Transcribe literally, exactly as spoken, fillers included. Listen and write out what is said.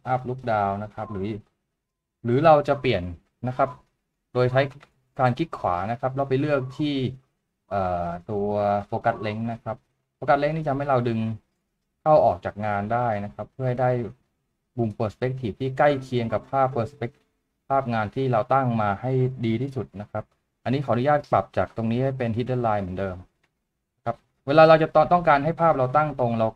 อัพลูกดาวนะครับหรือหรือเราจะเปลี่ยนนะครับโดยใช้การคลิกขวานะครับเราไปเลือกที่ตัวโฟกัสเลนส์นะครับโฟกัสเลนส์นี่จะให้เราดึงเข้าออกจากงานได้นะครับเพื่อให้ได้มุมเปอร์สเปกทีฟที่ใกล้เคียงกับภาพเปอร์สเปกภาพงานที่เราตั้งมาให้ดีที่สุดนะครับอันนี้ขออนุญาตปรับจากตรงนี้ให้เป็น hidden line เหมือนเดิมครับเวลาเราจะต้องการให้ภาพเราตั้งตรงเรา